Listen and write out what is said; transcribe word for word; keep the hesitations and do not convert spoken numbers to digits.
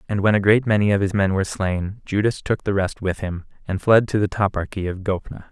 And when a great many of his men were slain, Judas took the rest with him, and fled to the toparchy of Gophna.